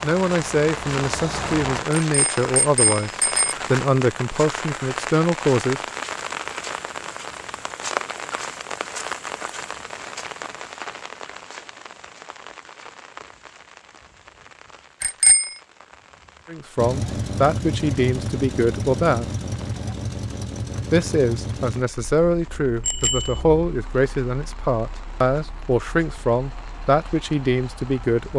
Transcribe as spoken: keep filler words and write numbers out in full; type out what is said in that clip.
No one, I say, from the necessity of his own nature or otherwise, than under compulsion from external causes, from that which he deems to be good or bad. This is as necessarily true as that a whole is greater than its part, as, or shrinks from, that which he deems to be good or